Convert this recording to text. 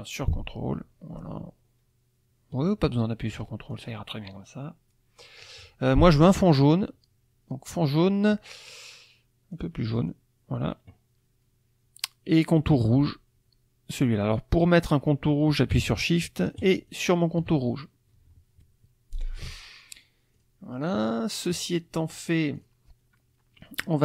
Sur contrôle, voilà. Oui, pas besoin d'appuyer sur contrôle, ça ira très bien comme ça. Moi je veux un fond jaune, donc fond jaune, un peu plus jaune, voilà. Et contour rouge, celui-là. Alors pour mettre un contour rouge, j'appuie sur Shift et sur mon contour rouge. Voilà, ceci étant fait, on va